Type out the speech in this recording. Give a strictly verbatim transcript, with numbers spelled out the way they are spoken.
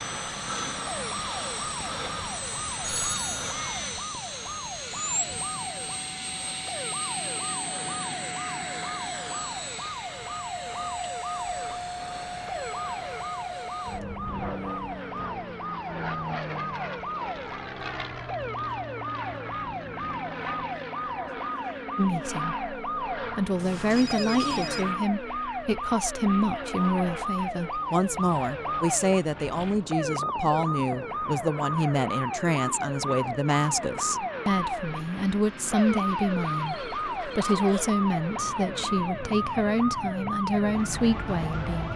Meeting, and although very delightful to him, it cost him much in royal favour. Once more, we say that the only Jesus Paul knew was the one he met in a trance on his way to Damascus. Cared for me and would someday be mine, but it also meant that she would take her own time and her own sweet way in being